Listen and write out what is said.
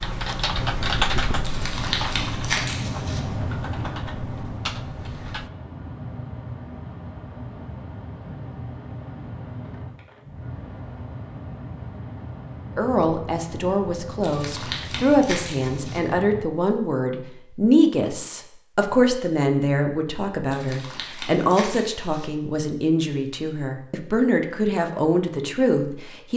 Earl, as the door was closed, threw up his hands and uttered the one word, "Negus!" Of course the men there would talk about her, and all such talking was an injury to her. If Bernard could have owned the truth, he